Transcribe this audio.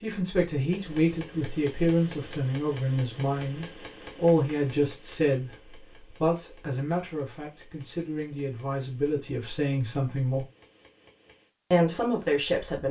Chief Inspector Heat waited with the appearance of turning over in his mind all he had just said, but, as a matter of fact, considering the advisability of saying something more. And some of their ships had been